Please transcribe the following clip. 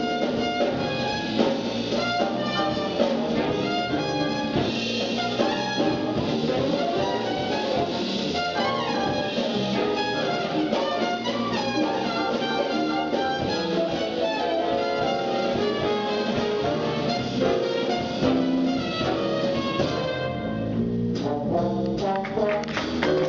(no speech)